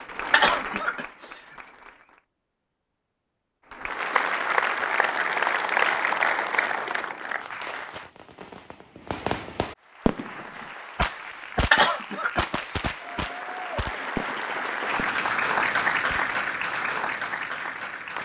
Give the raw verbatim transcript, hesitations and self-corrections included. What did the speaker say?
(no speech)